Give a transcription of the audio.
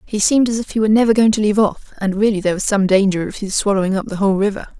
He seemed as if he were never going to leave off, and really there was some danger of his swallowing up the whole river.